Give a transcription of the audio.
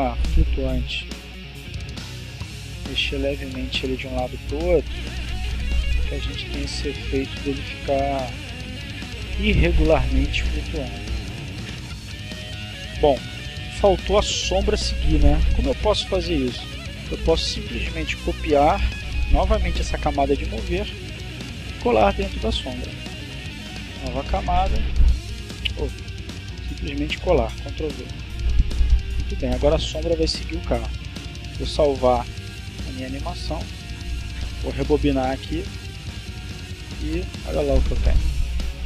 flutuante. Mexer levemente ele de um lado para o outro, que a gente tem esse efeito dele ficar irregularmente flutuando. Bom, faltou a sombra seguir, né? Como eu posso fazer isso? Eu posso simplesmente copiar novamente essa camada de mover e colar dentro da sombra. Nova camada, ou simplesmente colar, Ctrl V. Muito bem, agora a sombra vai seguir o carro. Vou salvar a minha animação, vou rebobinar aqui e olha lá o que eu tenho.